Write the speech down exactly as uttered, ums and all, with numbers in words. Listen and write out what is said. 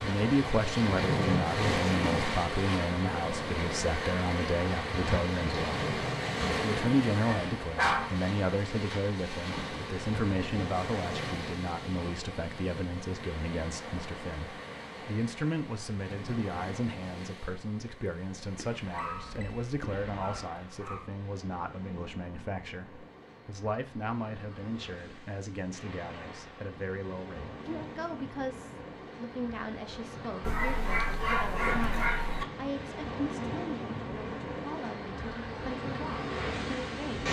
There may be a question whether he or not was the most popular man in the House, but he sat there on the day after the Telegrams were out. The Attorney General had declared, and many others had declared with him, that this information about the latchkey did not in the least affect the evidences given against Mister Finn. The instrument was submitted to the eyes and hands of persons experienced in such matters, and it was declared on all sides that the thing was not of English manufacture. His life now might have been insured, as against the gallows, at a very low rate. She let go because, looking down as she spoke, without a smile, I expect Miss Tony to follow me to the country walk.